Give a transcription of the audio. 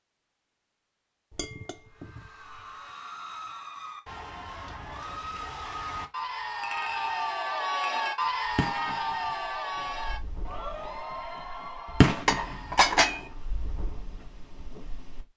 (no speech)